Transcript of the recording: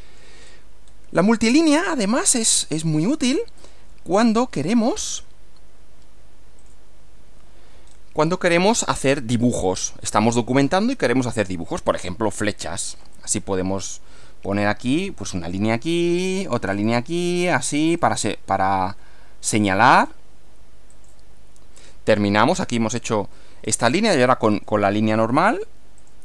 La multilínea, además, es muy útil cuando queremos hacer dibujos. Estamos documentando y queremos hacer dibujos, por ejemplo, flechas. Así podemos poner aquí, pues una línea aquí, otra línea aquí, así, para señalar. Terminamos, aquí hemos hecho esta línea y ahora con la línea normal